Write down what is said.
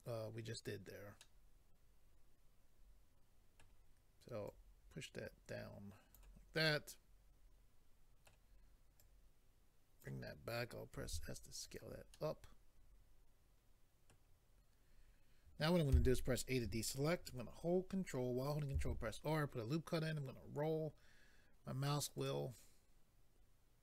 we just did there. So push that down like that. Bring that back. I'll press S to scale that up. Now what I'm going to do is press A to deselect. I'm going to hold Control. While holding Control, press R. Put a loop cut in. I'm going to roll my mouse wheel